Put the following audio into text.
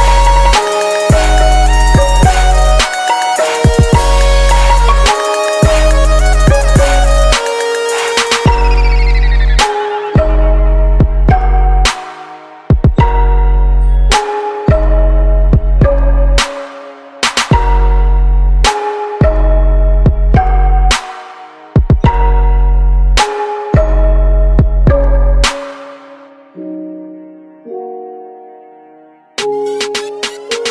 (no speech)